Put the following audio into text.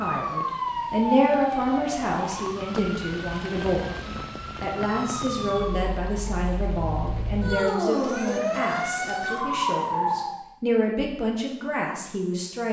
hard, and ne'er a farmer's house he went into wanted a boy. At last his road led by the side of a bog, and there was a little worn ass up to his shoulders near a big bunch of grass he was striding.